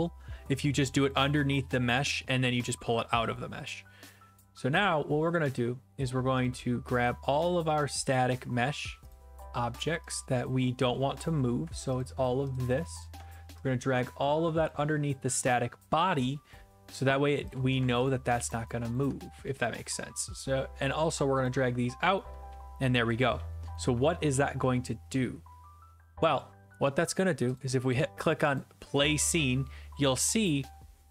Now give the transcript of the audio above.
if you just do it underneath the mesh and then you just pull it out of the mesh. So now what we're going to do is we're going to grab all of our static mesh objects that we don't want to move. So it's all of this. We're going to drag all of that underneath the static body. So that way we know that that's not going to move, if that makes sense. So, and also we're going to drag these out, and there we go. So what is that going to do? Well, what that's going to do is if we click on play scene, you'll see